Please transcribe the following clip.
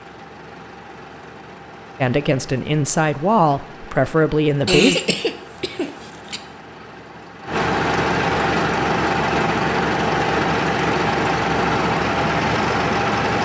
and against an inside wall, preferably in the base.